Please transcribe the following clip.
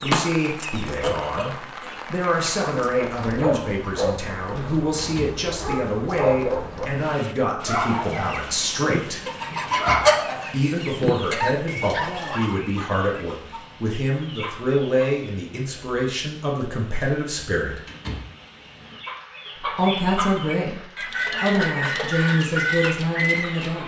You see, there are 7 or 8 other newspapers in town who will see it just the other way, and I've got to keep the balance straight. Even before her head had bobbed, he would be hard at work. With him, the thrill lay in the inspiration of the competitive spirit. All cats are gray. Otherwise, Jane is as good as my lady in the dark.